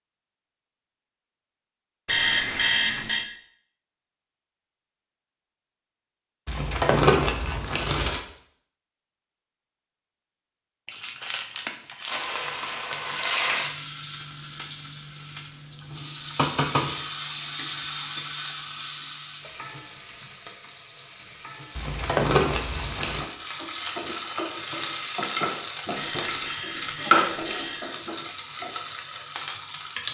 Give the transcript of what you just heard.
(no speech)